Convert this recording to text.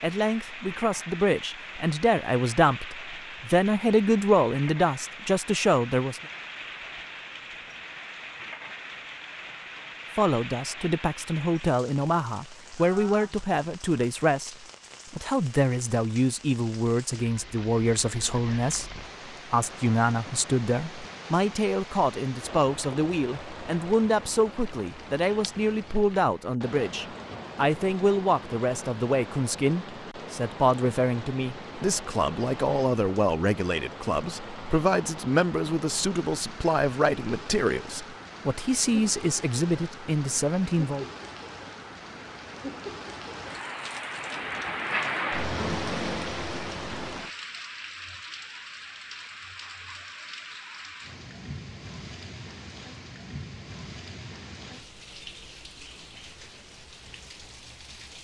At length we crossed the bridge, and there I was dumped. Then I had a good roll in the dust, just to show there was... Followed us to the Paxton Hotel in Omaha, where we were to have a 2 days rest. "But how darest thou use evil words against the warriors of His Holiness?" asked Eunana, who stood there. My tail caught in the spokes of the wheel and wound up so quickly that I was nearly pulled out on the bridge. "I think we'll walk the rest of the way, Coonskin," said Pod, referring to me. "This club, like all other well-regulated clubs, provides its members with a suitable supply of writing materials. What he sees is exhibited in the 17 volume.